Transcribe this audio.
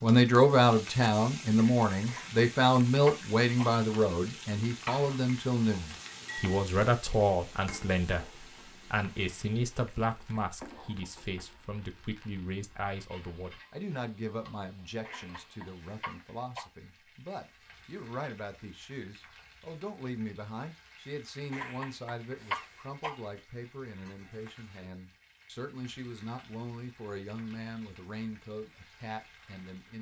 When they drove out of town in the morning, they found Milt waiting by the road, and he followed them till noon. He was rather tall and slender, and a sinister black mask hid his face from the quickly raised eyes of the warden. I do not give up my objections to the roughing philosophy, but you're right about these shoes. Oh, don't leave me behind. She had seen that one side of it was crumpled like paper in an impatient hand. Certainly she was not lonely for a young man with a raincoat, a cat, and an